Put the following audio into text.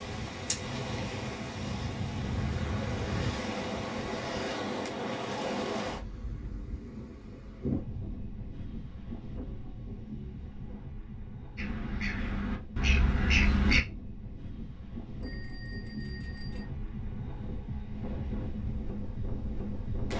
(no speech)